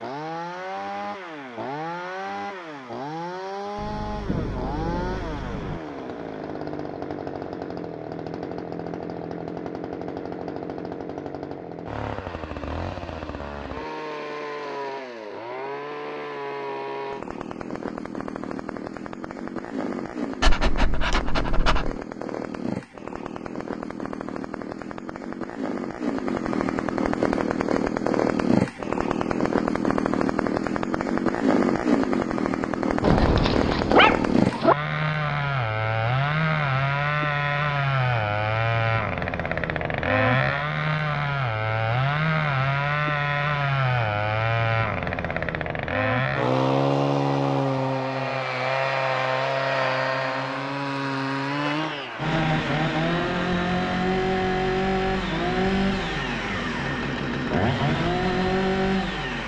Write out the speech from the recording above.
(no speech)